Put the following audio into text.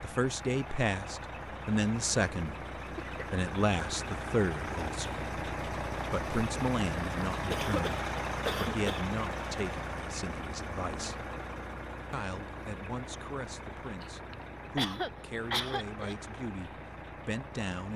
The first day passed, and then the second, and at last the third also. But Prince Milan did not return, for he had not taken Cynthia's advice. The child at once caressed the prince, who, carried away by its beauty, bent down